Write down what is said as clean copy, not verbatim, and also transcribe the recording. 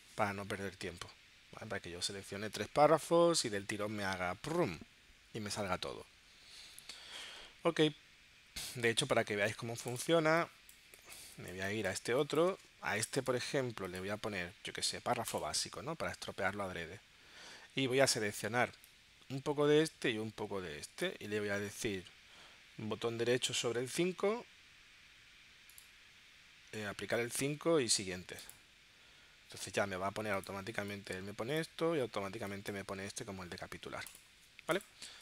para no perder tiempo, ¿vale? Para que yo seleccione 3 párrafos y del tirón me haga prum y me salga todo. Ok, de hecho, para que veáis cómo funciona, me voy a ir a este otro. A este, por ejemplo, le voy a poner, yo que sé, párrafo básico, ¿no? Para estropearlo adrede. Y voy a seleccionar un poco de este y un poco de este. Y le voy a decir botón derecho sobre el 5, aplicar el 5 y siguiente. Entonces ya me va a poner automáticamente, él me pone esto y automáticamente me pone este como el de capitular, ¿vale?